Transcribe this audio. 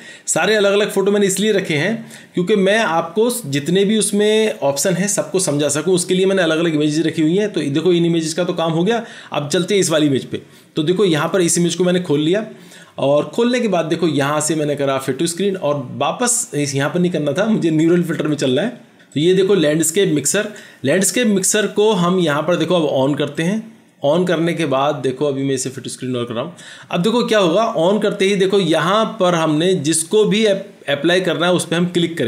सारे अलग अलग फ़ोटो मैंने इसलिए रखे हैं क्योंकि मैं आपको जितने भी उसमें ऑप्शन है सबको समझा सकूं, उसके लिए मैंने अलग अलग इमेजेस रखी हुई हैं। तो देखो इन इमेजेस का तो काम हो गया। अब चलते हैं इस वाली इमेज पे। तो देखो यहाँ पर इस इमेज को मैंने खोल लिया और खोलने के बाद देखो यहाँ से मैंने करा फिट टू स्क्रीन और वापस यहाँ पर नहीं करना था, मुझे न्यूरल फिल्टर में चलना है। तो ये देखो लैंडस्केप मिक्सर को हम यहाँ पर देखो अब ऑन करते हैं। ऑन करने के बाद देखो अभी मैं इसे फिट स्क्रीन और कर रहा हूँ। अब देखो क्या होगा, ऑन करते ही देखो यहाँ पर हमने जिसको भी अप्लाई करना है उस पर हम क्लिक करें।